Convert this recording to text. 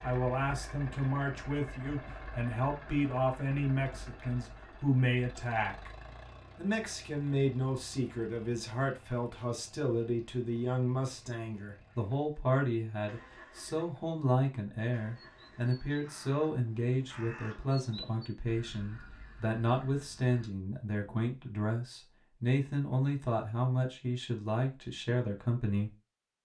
I will ask them to march with you and help beat off any Mexicans who may attack." The Mexican made no secret of his heartfelt hostility to the young mustanger. The whole party had so homelike an air, and appeared so engaged with their pleasant occupation, that notwithstanding their quaint dress, Nathan only thought how much he should like to share their company.